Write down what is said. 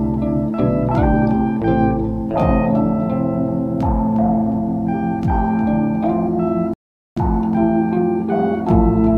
(no speech)